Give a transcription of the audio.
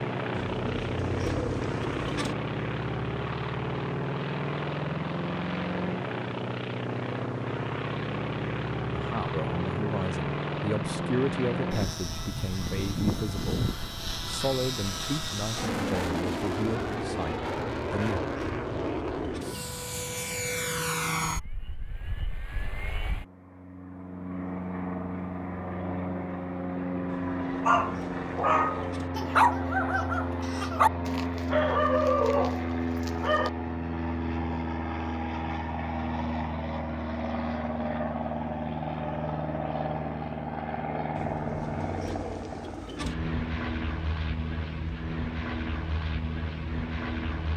Harbour on the horizon, the obscurity of the passage became vaguely visible. Solid and peak-like veil was revealed to sight from the ocean.